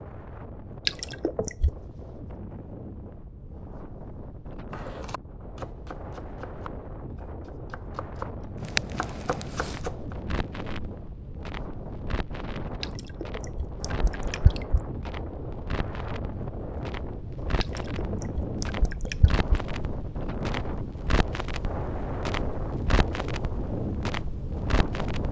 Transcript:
(no speech)